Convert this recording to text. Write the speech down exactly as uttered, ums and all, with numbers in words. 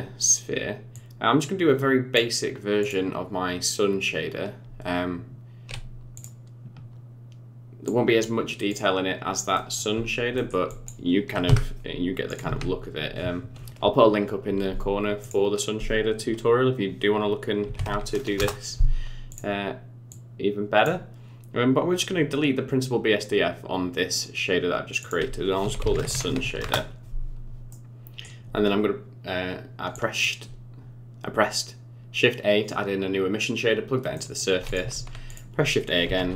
sphere. I'm just going to do a very basic version of my sun shader. Um, there won't be as much detail in it as that sun shader, but you kind of you get the kind of look of it. Um, I'll put a link up in the corner for the sun shader tutorial if you do want to look in how to do this uh, even better. Um, but we're just going to delete the principal B S D F on this shader that I've just created, and I'll just call this sun shader. And then I'm going to uh, I pressed I pressed Shift A to add in a new emission shader, plug that into the surface. Press Shift A again,